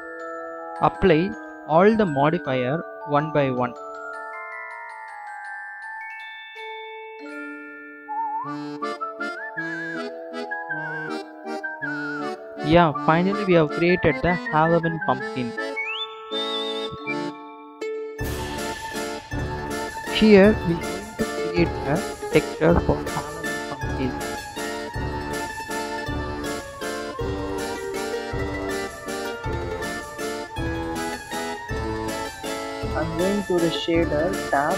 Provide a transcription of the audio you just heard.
Apply all the modifier one by one. Yeah, finally we have created the Halloween pumpkin. Here we are going to create a texture for Halloween pumpkin. I'm going to the shader tab